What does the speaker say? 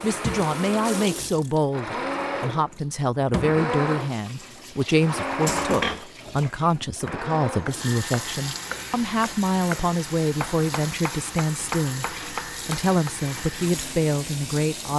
Mr. John, may I make so bold? And Hopkins held out a very dirty hand, which James of course took, unconscious of the cause of this new affection. Some half-mile upon his way before he ventured to stand still and tell himself that he had failed in the great